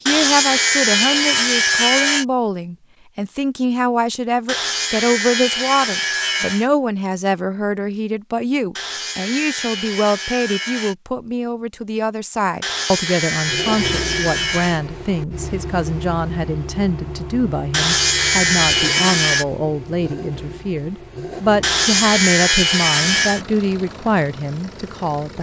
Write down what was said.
Here have I stood 100 years calling and bawling, and thinking how I should ever get over this water, but no one has ever heard or heeded but you, and you shall be well paid if you will put me over to the other side." Altogether unconscious what grand things his cousin John had intended to do by him, had not the honourable old lady interfered, but he had made up his mind that duty required him to call at the